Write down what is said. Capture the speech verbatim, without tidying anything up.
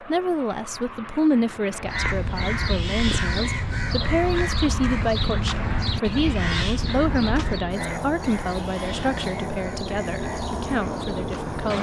Nevertheless, with the pulmoniferous gastropods, or land snails, the pairing is preceded by courtship. For these animals, though hermaphrodites are compelled by their structure to pair together, account for their different colors.